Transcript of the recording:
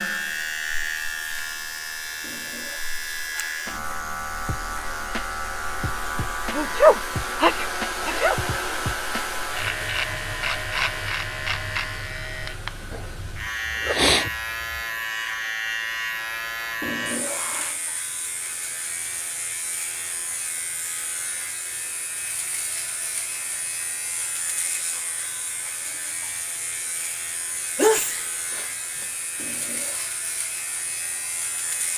(no speech)